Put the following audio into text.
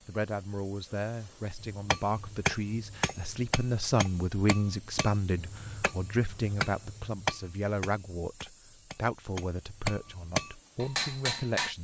The Red Admiral was there, resting on the bark of the trees, asleep in the sun with wings expanded, or drifting about the clumps of yellow ragwort, doubtful whether to perch or not. Haunting recollections